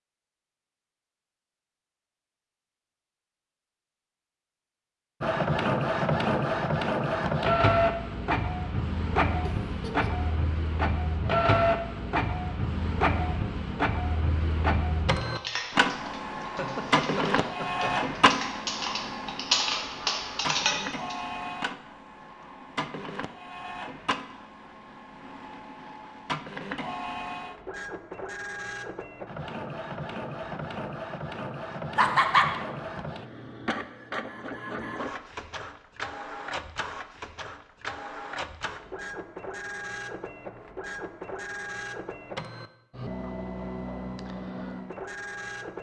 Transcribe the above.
(no speech)